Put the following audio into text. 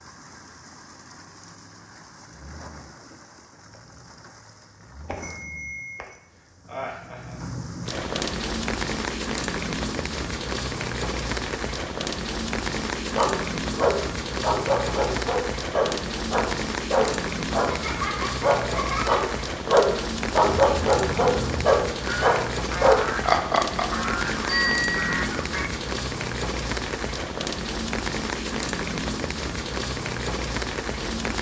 (no speech)